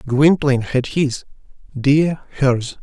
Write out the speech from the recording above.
Gwynplaine had his, Dea hers.